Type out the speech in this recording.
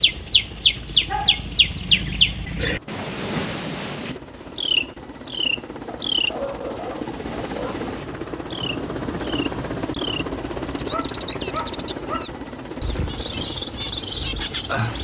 (no speech)